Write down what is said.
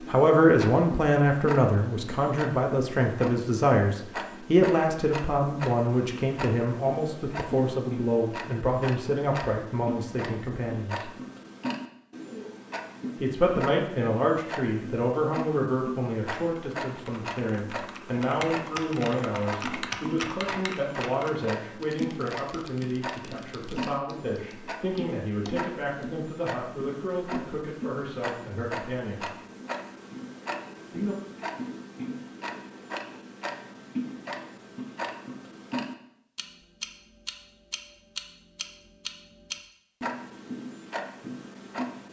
However, as one plan after another was conjured by the strength of his desires, he at last hit upon one which came to him almost with the force of a blow, and brought him sitting upright among his sleeping companions. He had spent the night in a large tree that overhung the river only a short distance from the clearing, and now in the early morning hours he was lurking at the water's edge, waiting for an opportunity to capture Pisah the fish, thinking that he would take it back with him to the hut where the girl could cook it for herself and her companion.